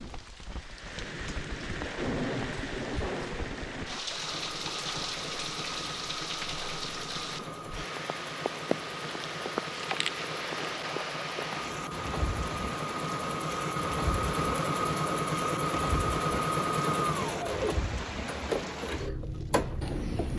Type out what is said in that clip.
(no speech)